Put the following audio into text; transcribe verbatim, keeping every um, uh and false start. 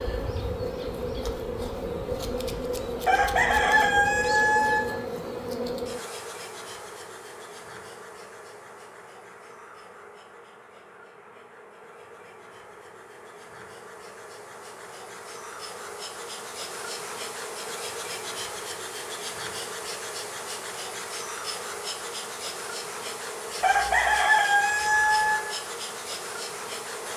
(no speech)